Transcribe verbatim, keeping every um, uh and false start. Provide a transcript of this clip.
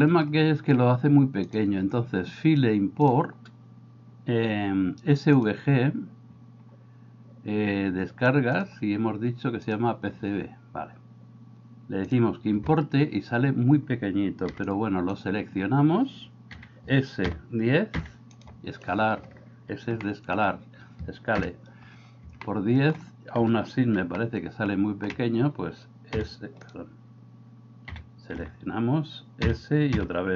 El problema que es que lo hace muy pequeño, entonces file import eh, S V G eh, descargas y hemos dicho que se llama P C B, vale. Le decimos que importe y sale muy pequeñito, pero bueno, lo seleccionamos, S diez, escalar, S es de escalar, escale por diez, aún así me parece que sale muy pequeño, pues S, perdón. Seleccionamos S y otra vez